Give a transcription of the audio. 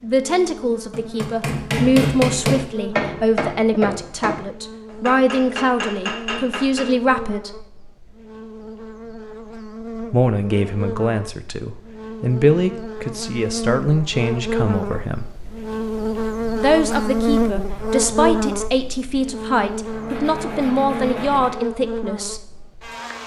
The tentacles of the keeper moved more swiftly over the enigmatic tablet, writhing cloudily, confusedly rapid. Mona gave him a glance or two, and Billy could see a startling change come over him. Those of the keeper, despite its 80 feet of height, could not have been more than a yard in thickness.